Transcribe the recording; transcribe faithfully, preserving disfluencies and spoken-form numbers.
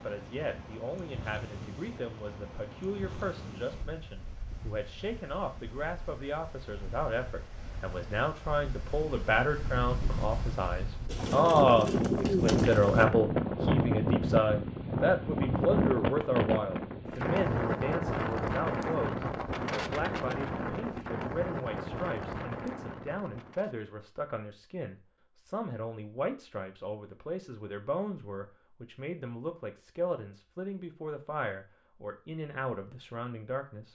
but as yet the only inhabitant to greet them was the peculiar person just mentioned, who had shaken off the grasp of the officers without effort, and was now trying to pull the battered crown from off his eyes. "Ah!" exclaimed General Apple, heaving a deep sigh, "that would be plunder worth our while." The men who were dancing were without clothes, their black bodies were painted with red and white stripes, and bits of down and feathers were stuck on their skin. Some had only white stripes all over the places where their bones were, which made them look like skeletons flitting before the fire or in and out of the surrounding darkness.